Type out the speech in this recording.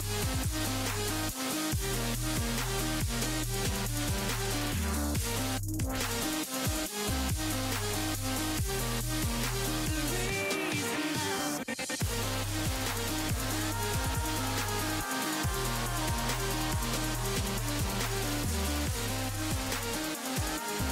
(no speech)